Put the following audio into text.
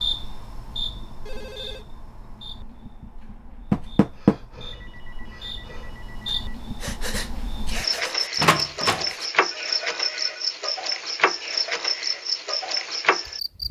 (no speech)